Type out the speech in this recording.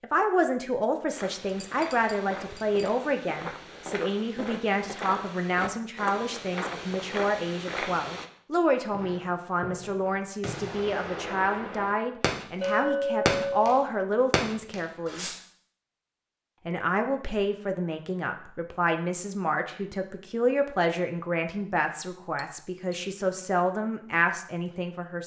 If I wasn't too old for such things, I'd rather like to play it over again, said Amy, who began to talk of renouncing childish things at the mature age of 12. Laurie told me how fond Mr. Lawrence used to be of the child who died, and how he kept all her little things carefully. And I will pay for the making up, replied Mrs. March, who took peculiar pleasure in granting Beth's requests because she so seldom asked anything for herself.